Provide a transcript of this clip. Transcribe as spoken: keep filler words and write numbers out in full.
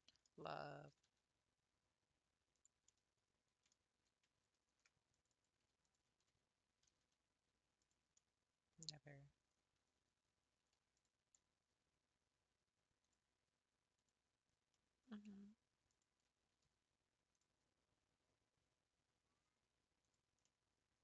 love. Never. Mm-hmm.